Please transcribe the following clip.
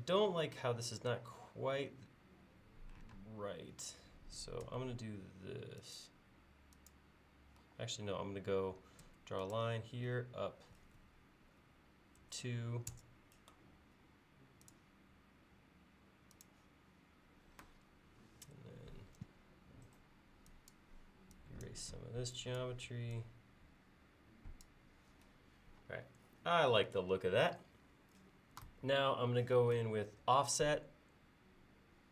Don't like how this is not quite right. So I'm going to do this. Actually, no, I'm going to go draw a line here, up 2. And then erase some of this geometry. All right, I like the look of that. Now I'm going to go in with offset